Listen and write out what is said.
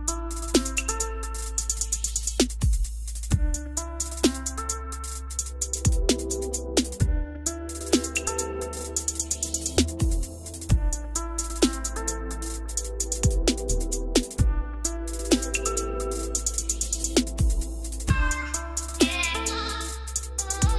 (no speech)